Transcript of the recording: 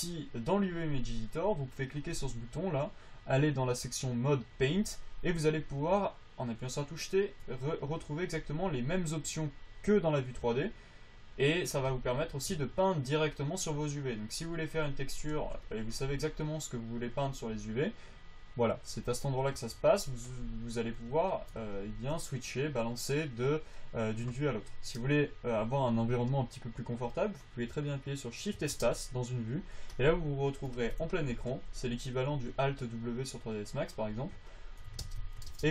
ici dans l'UImage Editor, vous pouvez cliquer sur ce bouton là, aller dans la section Mode Paint, et vous allez pouvoir, en appuyant sur la touche T, retrouver exactement les mêmes options que dans la vue 3D, et ça va vous permettre aussi de peindre directement sur vos UV. Donc si vous voulez faire une texture, et vous savez exactement ce que vous voulez peindre sur les UV, voilà, c'est à cet endroit-là que ça se passe, vous allez pouvoir bien switcher, balancer d'une vue à l'autre. Si vous voulez avoir un environnement un petit peu plus confortable, vous pouvez très bien appuyer sur Shift Espace dans une vue, et là vous vous retrouverez en plein écran, c'est l'équivalent du Alt W sur 3ds Max par exemple,